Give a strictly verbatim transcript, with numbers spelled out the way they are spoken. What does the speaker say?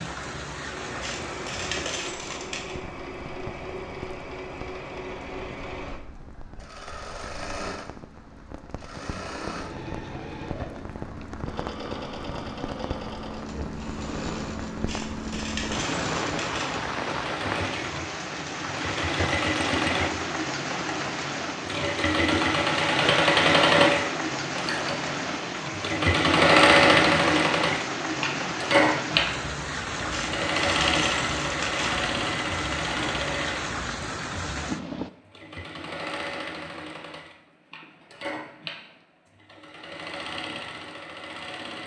(no speech)